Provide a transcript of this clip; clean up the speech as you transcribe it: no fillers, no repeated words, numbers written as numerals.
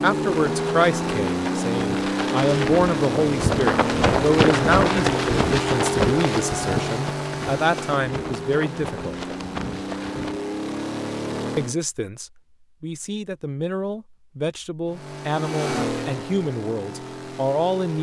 Afterwards Christ came, saying, I am born of the Holy Spirit. Though it is now easy for the Christians to believe this assertion, at that time it was very difficult. Existence, we see that the mineral, vegetable, animal, and human worlds are all in need